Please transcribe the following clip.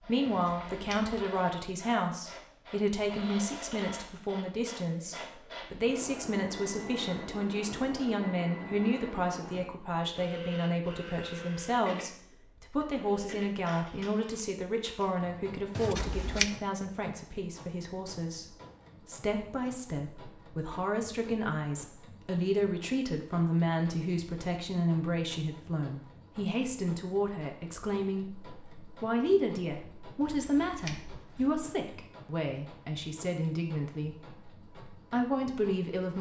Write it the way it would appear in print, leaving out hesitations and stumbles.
Meanwhile the Count had arrived at his house. It had taken him 6 minutes to perform the distance, but these 6 minutes were sufficient to induce 20 young men who knew the price of the equipage they had been unable to purchase themselves, to put their horses in a gallop in order to see the rich foreigner who could afford to give 20,000 francs apiece for his horses. Step by step, with horror-stricken eyes, Alida retreated from the man to whose protection and embrace she had flown. He hastened toward her, exclaiming, "Why, Lida, dear, what is the matter? You are sick." "Way," as she said indignantly, "I won't believe ill of